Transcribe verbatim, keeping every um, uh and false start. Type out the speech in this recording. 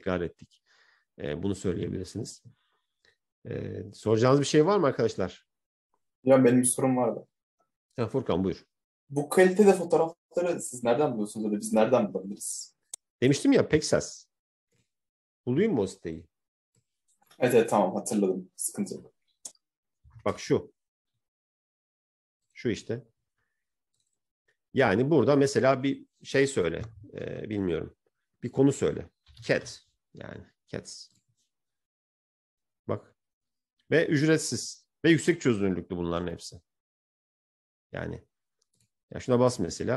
tekrar ettik. E, bunu söyleyebilirsiniz. E, soracağınız bir şey var mı arkadaşlar? Ya benim bir sorum vardı. Ya Furkan buyur. Bu kalitede fotoğrafları siz nereden buluyorsunuz ya da biz nereden bulabiliriz? Demiştim ya Pexels. Bulayım mı o siteyi? Evet, evet tamam hatırladım. Sıkıntı yok. Bak şu. Şu işte. Yani burada mesela bir şey söyle. Ee, bilmiyorum. Bir konu söyle. Cat. Yani cats. Bak. Ve ücretsiz. Ve yüksek çözünürlüklü bunların hepsi. Yani. Ya şuna bas mesela.